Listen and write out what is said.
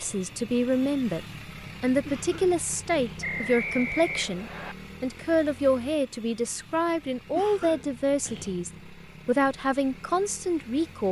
is to be remembered, and the particular state of your complexion and curl of your hair to be described in all their diversities, without having constant recourse